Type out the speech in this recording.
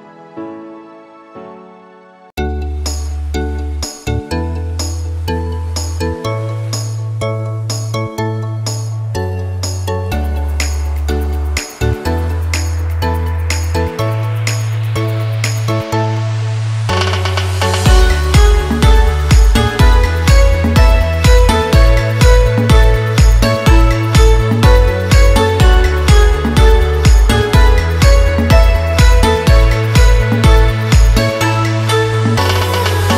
(no speech)